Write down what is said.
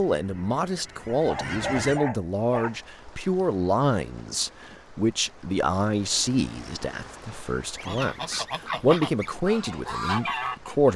and modest qualities resembled the large, pure lines which the eye seized at the first glance. One became acquainted with him in court